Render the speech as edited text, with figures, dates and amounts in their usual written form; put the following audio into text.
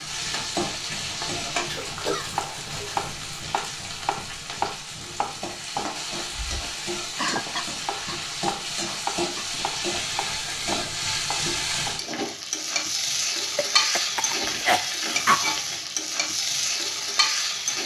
(no speech)